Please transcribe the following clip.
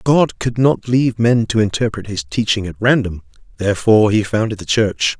God could not leave men to interpret his teaching at random. Therefore, he founded the church.